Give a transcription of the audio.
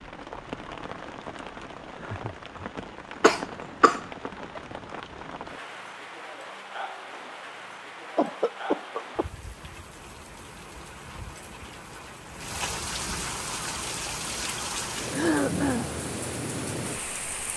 (no speech)